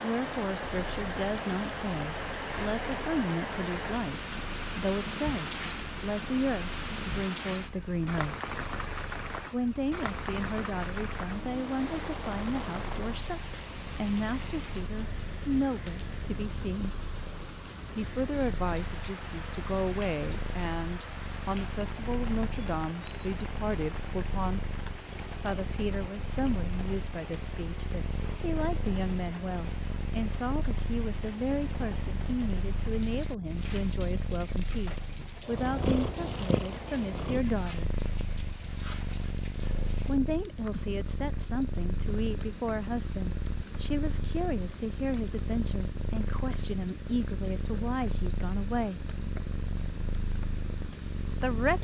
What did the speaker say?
Wherefore Scripture does not say, "Let the firmament produce lights," though it says, "Let the earth bring forth the green herb." When Dame Essie and her daughter returned, they wondered to find the house door shut, and Master Peter nowhere to be seen. He further advised the gipsies to go away, and on the festival of Notre Dame they departed for Pont. Father Peter was somewhat amused by this speech, but he liked the young man well, and saw that he was the very person he needed to enable him to enjoy his wealth in peace, without being separated from his dear daughter. When Dame Ilse had set something to eat before her husband, she was curious to hear his adventures, and questioned him eagerly as to why he had gone away. "The wretch